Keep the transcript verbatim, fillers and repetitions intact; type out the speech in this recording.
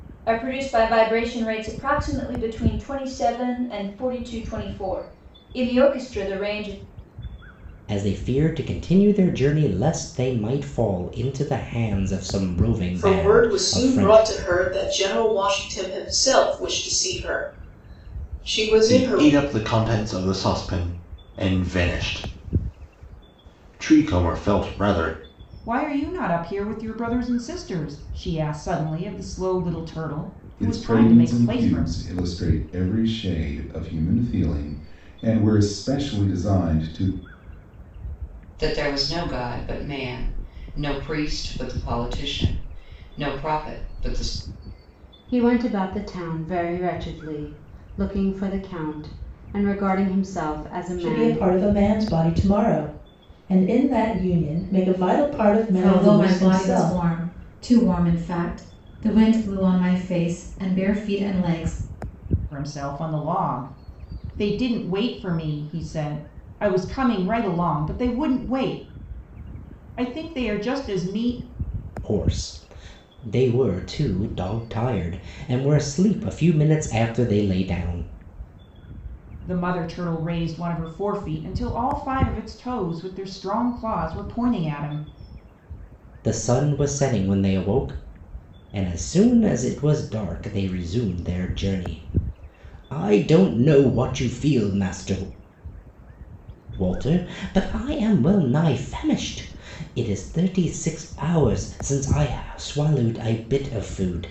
are produced by vibration rates approximately between twenty-seven and forty-two twenty-four. In the orchestra, the range... As they feared to continue their journey lest they might fall into the hands of some roving For band word was soon brought to her that General Washington himself wished to see her. She was in her... He ate up the contents of the saucepan and vanished. Treecomber felt rather... Why are you not up here with your brothers and sisters? She asked suddenly of the slow little turtle, who was trying to make a place for himself. Illustrate every shade of human feeling, and were especially designed to... That there was no God but man, no priest but the politician, no prophet but the... He went about the town very wretchedly, looking for the Count, and regarding himself as a man... Should be a part of a man's body tomorrow, and in that union make a vital part of man. Although my body was warm, too warm in fact, the wind blew on my face and bare feet and legs. For himself on the log. They didn't wait for me, he said. I was coming right along, but they wouldn't wait. I think they are just as meat... Horse. They were, too, dog-tired, and were asleep a few minutes after they lay down. The mother turtle raised one of her forefeet until all five of its toes with their strong claws were pointing at him. The sun was setting when they awoke, and as soon as it was dark they resumed their journey. I don't know what you feel, Master Walter, but I am well nigh famished. It is thirty-six hours since I swallowed a bit of food,